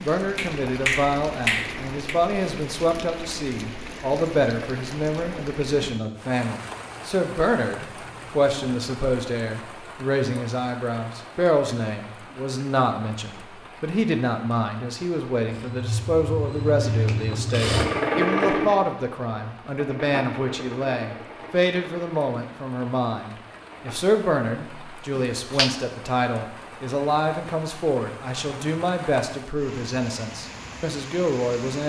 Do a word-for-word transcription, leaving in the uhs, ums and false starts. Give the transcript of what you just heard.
Bernard committed a vile act, and his body has been swept out to sea, all the better for his memory and the position of the family. Sir Bernard? Questioned the supposed heir, raising his eyebrows. Farrell's name was not mentioned, but he did not mind, as he was waiting for the disposal of the residue of the estate. Even the thought of the crime, under the ban of which he lay, faded for the moment from her mind. If Sir Bernard, Julius winced at the title, is alive and comes forward, I shall do my best to prove his innocence. Missus Gilroy was an